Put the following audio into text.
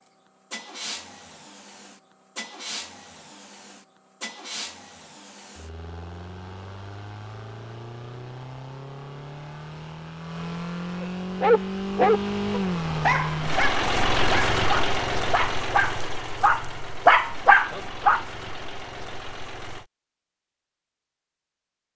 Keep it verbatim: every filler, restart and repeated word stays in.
(no speech)